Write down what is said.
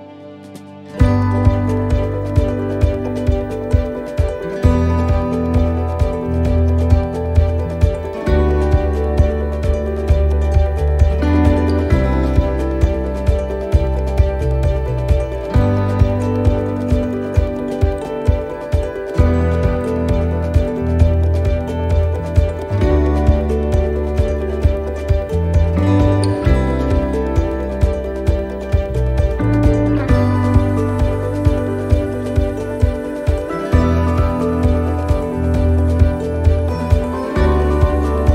(no speech)